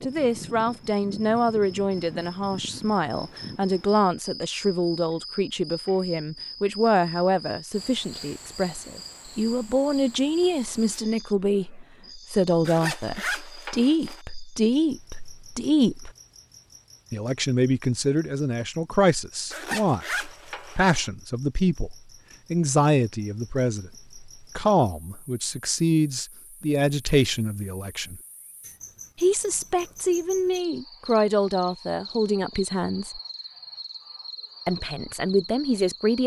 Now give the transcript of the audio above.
To this, Ralph deigned no other rejoinder than a harsh smile and a glance at the shrivelled old creature before him, which were, however, sufficiently expressive. "You were born a genius, Mr. Nickleby," said old Arthur. "Deep, deep, deep." The election may be considered as a national crisis. Why? Passions of the people, anxiety of the president, calm which succeeds the agitation of the election. "He suspects even me," cried old Arthur, holding up his hands. "And pence, and with them he's as greedy